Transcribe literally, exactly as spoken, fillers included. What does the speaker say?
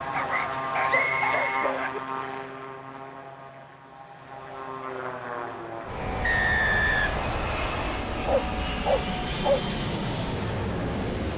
(no speech)